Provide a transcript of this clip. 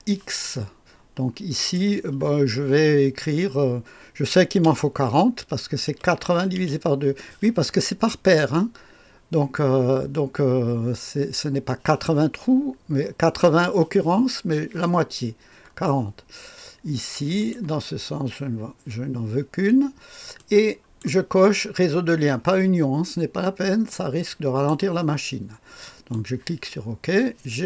X. Donc ici, je vais écrire, je sais qu'il m'en faut 40, parce que c'est 80 divisé par 2. Oui, parce que c'est par paire, hein. Donc ce n'est pas 80 trous, mais 80 occurrences, mais la moitié, 40. Ici, dans ce sens, je n'en veux qu'une. Et je coche réseau de liens, pas union, hein, ce n'est pas la peine, ça risque de ralentir la machine. Donc je clique sur OK.